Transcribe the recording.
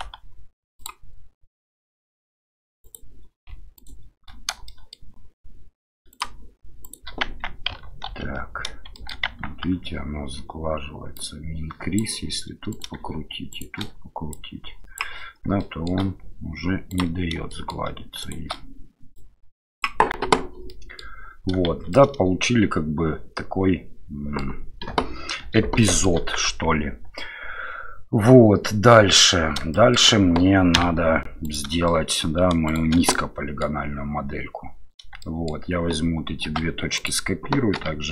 Так, видите, оно сглаживается. Мини-криз, если тут покрутить и тут покрутить, да, то он уже не дает сгладиться. Вот, да, получили как бы такой эпизод, что ли. Вот, дальше мне надо сделать сюда мою низкополигональную модельку. Вот, я возьму вот эти две точки, скопирую также.